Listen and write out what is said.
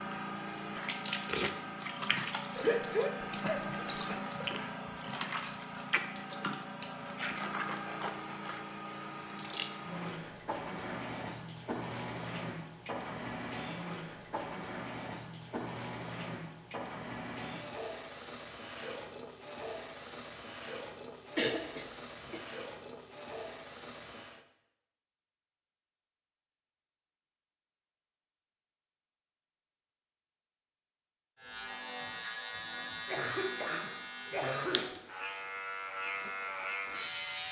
(no speech)